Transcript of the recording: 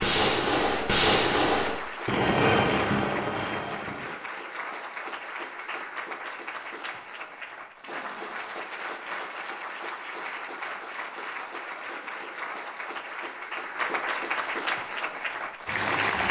(no speech)